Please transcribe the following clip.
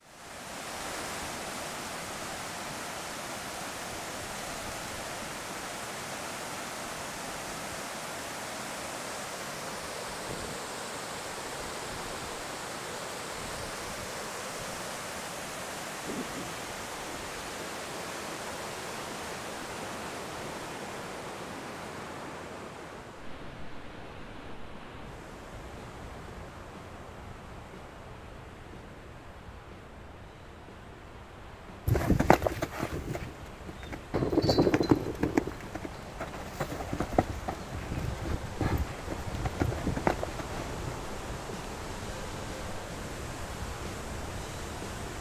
(no speech)